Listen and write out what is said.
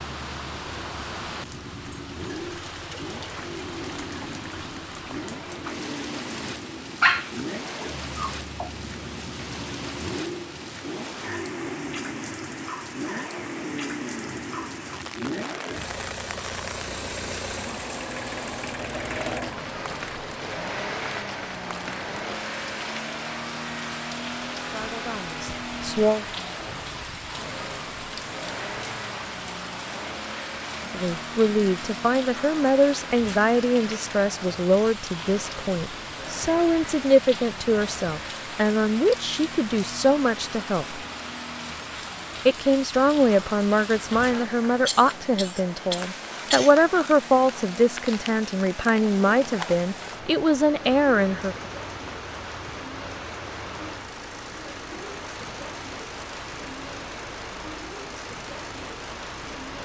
Sur 3. Relieved to find that her mother's anxiety and distress was lowered to this point, so insignificant to herself, and on which she could do so much to help. It came strongly upon Margaret's mind that her mother ought to have been told that whatever her faults of discontent and repining might have been, it was an error in her